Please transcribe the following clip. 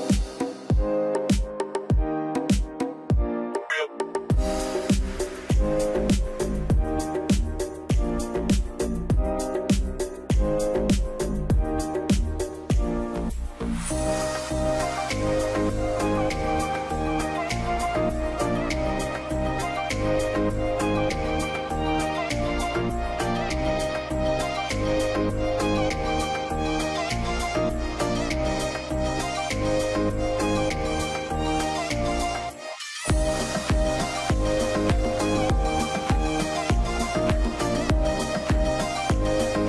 (no speech)